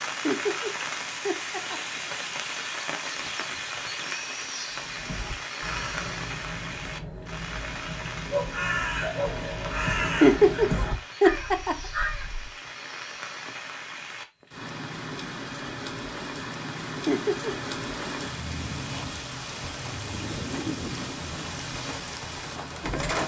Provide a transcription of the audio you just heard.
(no speech)